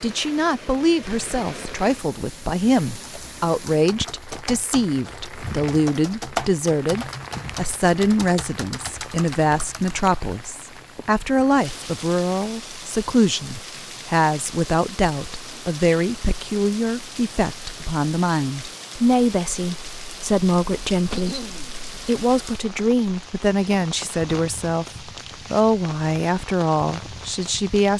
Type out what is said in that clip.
Did she not believe herself trifled with by him, outraged, deceived, deluded, deserted, a sudden residence in a vast metropolis, after a life of rural seclusion, has, without doubt, a very peculiar effect upon the mind. Nay, Bessie, said Margaret gently, it was but a dream. But then again she said to herself, oh, why, after all, should she be asked